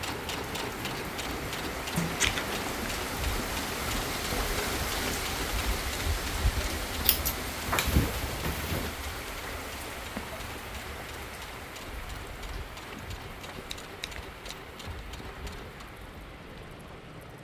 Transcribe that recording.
(no speech)